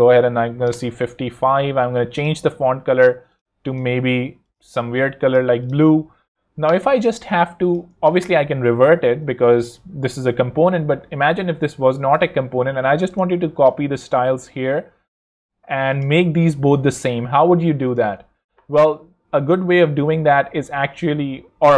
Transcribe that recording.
go ahead and I'm going to see 55. I'm going to change the font color to maybe some weird color like blue. Now if I just have to, obviously I can revert it because this is a component, but imagine if this was not a component and I just wanted to copy the styles here and make these both the same. How would you do that? Well, a good way of doing that is actually, or